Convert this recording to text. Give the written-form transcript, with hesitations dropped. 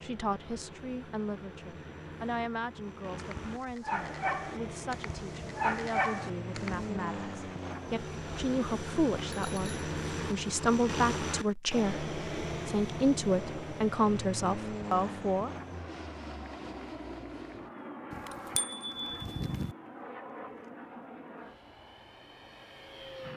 She taught history and literature, and I imagined girls looked more intimate with such a teacher than they ever do with the mathematics. Yet she knew how foolish that was, and she stumbled back to her chair, sank into it, and calmed herself. All four?